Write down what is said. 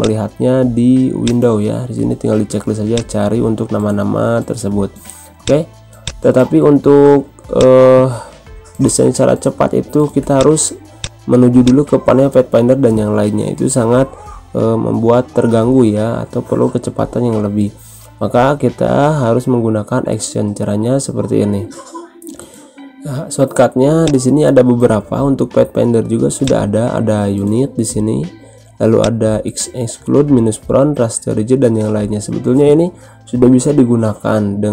melihatnya di window ya. Di sini tinggal di checklist saja, cari untuk nama-nama tersebut. Oke. Tetapi untuk desain secara cepat itu kita harus menuju dulu ke panel Pathfinder dan yang lainnya, itu sangat membuat terganggu ya, atau perlu kecepatan yang lebih. Maka kita harus menggunakan action. Caranya seperti ini. Nah, shortcutnya di sini ada beberapa. Untuk Pathfinder juga sudah ada unit di sini, lalu ada exclude, minus prone, raster rigid dan yang lainnya. Sebetulnya ini sudah bisa digunakan